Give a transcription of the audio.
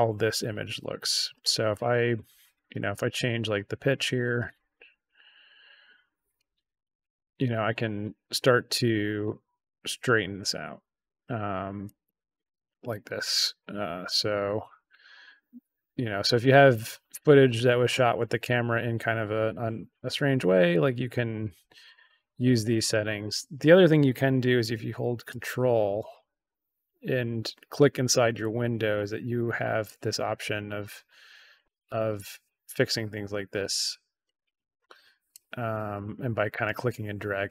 how this image looks. So if I, if I change like the pitch here, I can start to straighten this out like this. So if you have footage that was shot with the camera in kind of a strange way, like you can use these settings. The other thing you can do is if you hold Control and click inside your windows, that you have this option of fixing things like this. And by kind of clicking and dragging